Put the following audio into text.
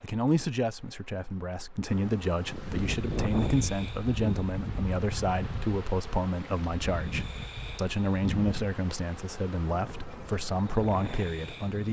"I can only suggest, Mr. Chaffanbrass," continued the judge, "that you should obtain the consent of the gentleman on the other side to a postponement of my charge." Such an arrangement of circumstances had been left, for some prolonged period, under the